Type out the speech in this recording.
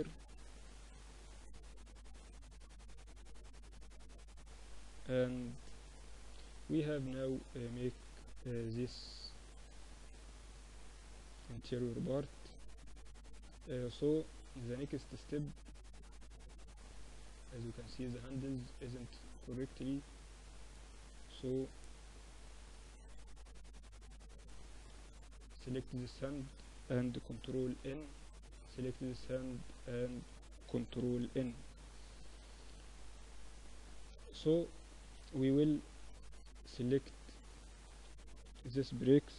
and we have now make this interior part. So the next step, as you can see, the handles isn't correctly, so select this hand and Control N, select this hand and Control N. So we will select this brakes